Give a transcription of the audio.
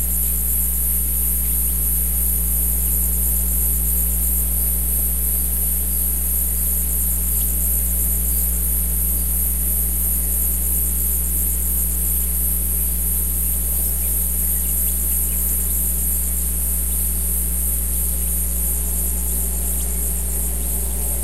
(no speech)